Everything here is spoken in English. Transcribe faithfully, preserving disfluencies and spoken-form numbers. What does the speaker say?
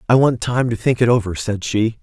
"I want time to think it over," said she.